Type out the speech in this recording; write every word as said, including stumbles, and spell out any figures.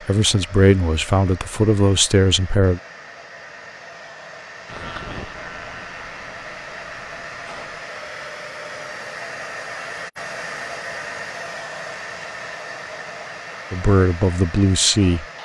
ever since Braden was found at the foot of those stairs in Paradise. A bird above the blue sea.